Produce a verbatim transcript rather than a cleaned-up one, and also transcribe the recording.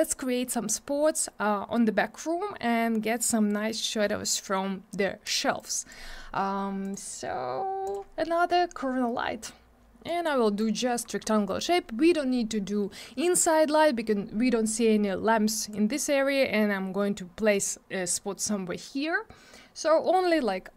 Let's create some spots uh, on the back room and get some nice shadows from the shelves. Um, so another corner light. And I will do just rectangular shape. We don't need to do inside light because we don't see any lamps in this area, and I'm going to place a spot somewhere here. So only like